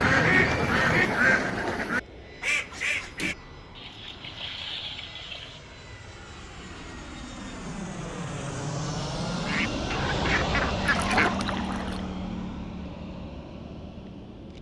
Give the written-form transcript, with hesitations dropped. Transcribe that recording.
(no speech)